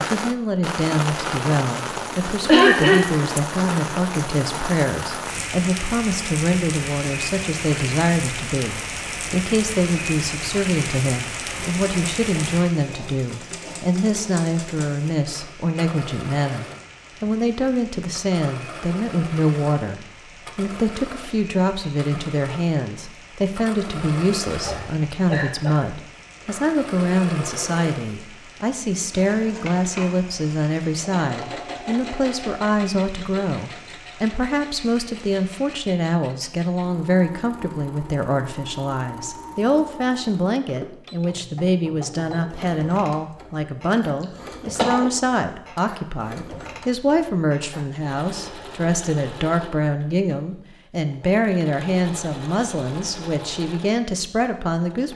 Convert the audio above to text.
He then let it down into the well and persuaded believers that God had hearkened to his prayers and had promised to render the water such as they desired it to be, in case they would be subservient to him in what he should enjoin them to do, and this not after a remiss or negligent manner. And when they dug into the sand, they met with no water, and if they took a few drops of it into their hands, they found it to be useless on account of its mud. As I look around in society, I see starry, glassy ellipses on every side, in the place where eyes ought to grow, and perhaps most of the unfortunate owls get along very comfortably with their artificial eyes. The old-fashioned blanket, in which the baby was done up head and all, like a bundle, is thrown aside, occupied. His wife emerged from the house, dressed in a dark brown gingham, and bearing in her hand some muslins, which she began to spread upon the goose